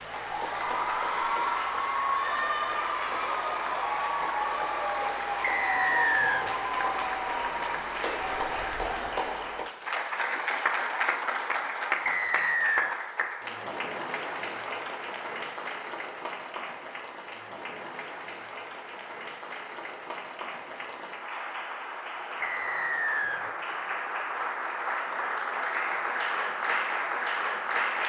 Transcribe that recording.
(no speech)